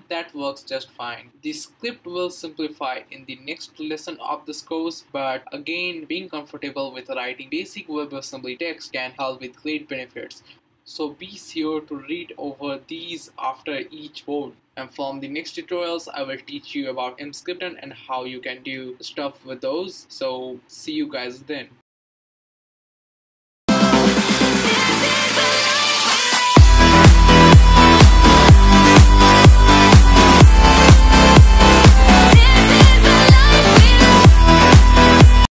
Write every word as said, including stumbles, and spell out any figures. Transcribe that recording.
that works just fine. The script will simplify in the next lesson of this course, but again, being comfortable with writing basic WebAssembly text can help with great benefits. So be sure to read over these after each board. And from the next tutorials, I will teach you about Emscripten and how you can do stuff with those. So see you guys then.